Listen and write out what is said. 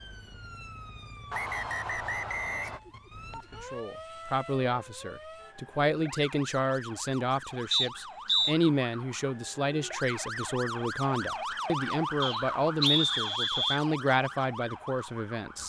Patrol, properly officered, to quietly take in charge and send off to their ships any man who showed the slightest trace of disorderly conduct. The emperor, but all the ministers were profoundly gratified by the course of events.